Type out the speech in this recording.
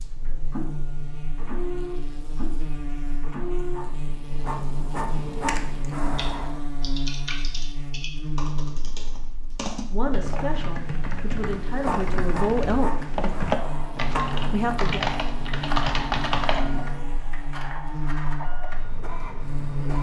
One is special, which would entitle her to a bull elk. We have to get